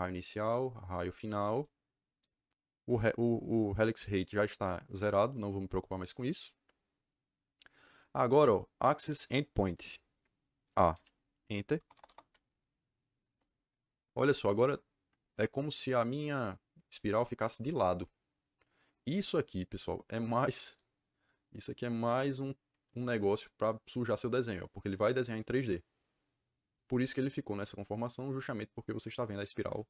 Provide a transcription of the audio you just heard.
raio inicial, raio final. O helix rate já está zerado, não vou me preocupar mais com isso. Agora, ó, Access Endpoint. Enter. Olha só, agora é como se a minha espiral ficasse de lado. Isso aqui, pessoal, isso aqui é mais um negócio para sujar seu desenho, ó, porque ele vai desenhar em 3D. Por isso que ele ficou nessa conformação, justamente porque você está vendo a espiral